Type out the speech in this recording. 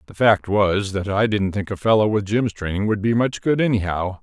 The fact was that I didn't think a fellow with Jim's training would be much good anyhow.